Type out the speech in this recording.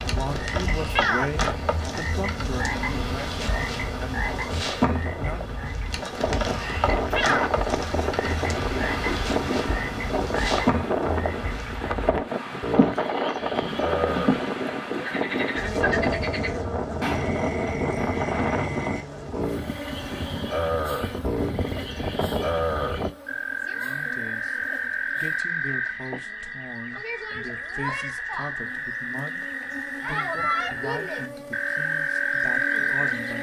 while she was away, the doctor and the restaurant getting their clothes torn and their faces covered with mud, they walked right into the king's back garden.